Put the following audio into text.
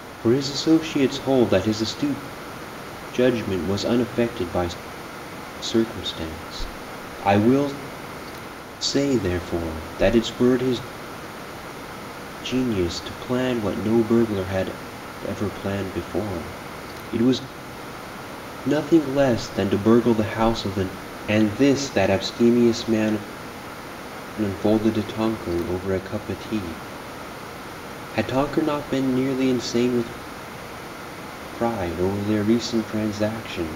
For his associates hold that his astute judgment was unaffected by circumstance. I will say, therefore, that it spurred his genius to plan what no burglar had ever planned before. It was nothing less than to burgle the house of and this that abstemious man unfolded to Tonker over a cup of tea. Had Tonker not been nearly insane with pride over their recent transaction,